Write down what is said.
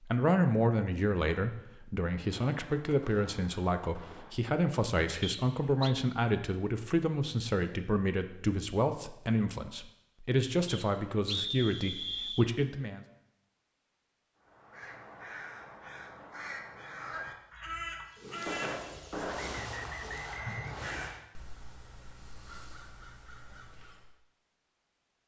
And rather more than a year later, during his unexpected appearance in Sulaco, he had emphasized his uncompromising attitude with the freedom of sincerity permitted to his wealth and influence. It is justified because the security which it demands